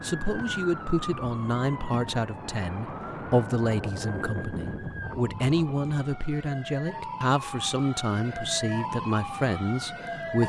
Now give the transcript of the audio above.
Suppose you had put it on 9 parts out of 10 of the ladies in company. Would anyone have appeared angelic? Have for some time perceived that my friends, with